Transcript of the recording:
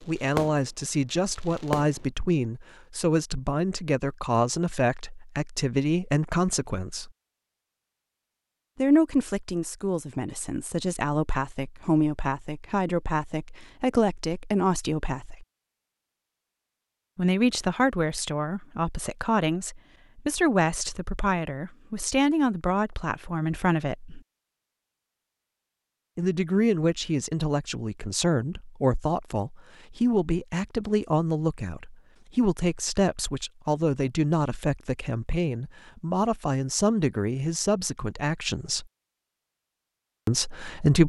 we analyze to see just what lies between so as to bind together cause and effect, activity and consequence. There are no conflicting schools of medicine, such as allopathic, homeopathic, hydropathic, eclectic, and osteopathic. When they reached the hardware store, opposite Cotting's, Mr. West, the proprietor, was standing on the broad platform in front of it. In the degree in which he is intellectually concerned, or thoughtful, he will be actively on the lookout. He will take steps which, although they do not affect the campaign, modify in some degree his subsequent actions. And to